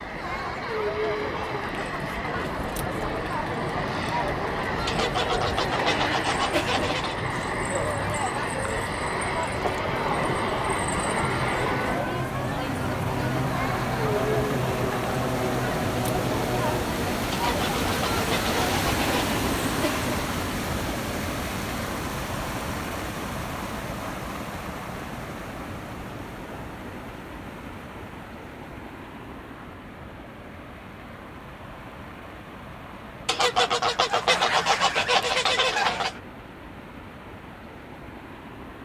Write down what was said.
(no speech)